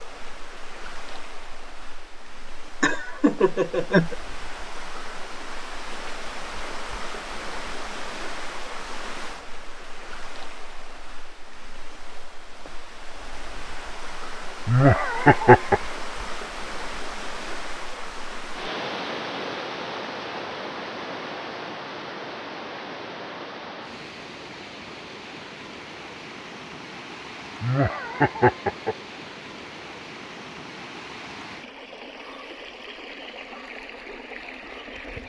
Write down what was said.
(no speech)